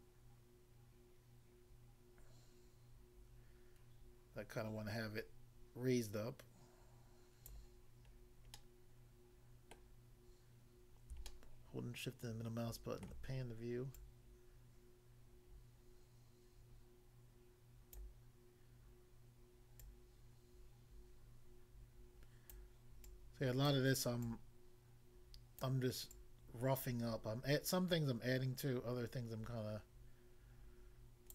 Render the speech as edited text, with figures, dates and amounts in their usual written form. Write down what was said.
I kind of want to have it raised up. Holding shift and the middle mouse button to pan the view. So yeah, a lot of this I'm just roughing up. Some things I'm adding to, other things I'm kind of